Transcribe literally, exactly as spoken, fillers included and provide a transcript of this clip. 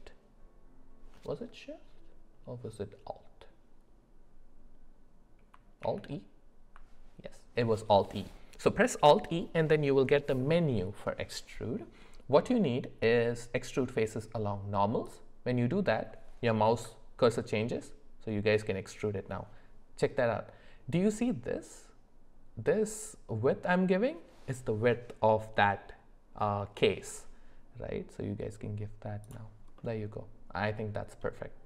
Was it shift or was it alt? Alt E? Yes, it was alt E. So press alt E and then you will get the menu for extrude. What you need is extrude faces along normals. When you do that, your mouse cursor changes, so you guys can extrude it now. Check that out. Do you see this? This width I'm giving is the width of that uh, case, right? So you guys can give that now. There you go. I think that's perfect.